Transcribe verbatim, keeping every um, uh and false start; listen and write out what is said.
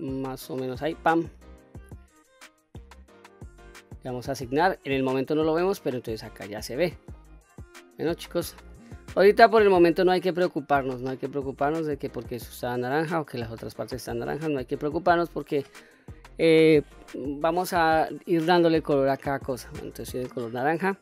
más o menos ahí, pam. Le vamos a asignar, en el momento no lo vemos, pero entonces acá ya se ve. Bueno chicos, ahorita por el momento no hay que preocuparnos, no hay que preocuparnos de que porque eso está naranja o que las otras partes están naranjas, no hay que preocuparnos porque eh, vamos a ir dándole color a cada cosa. Entonces el color naranja,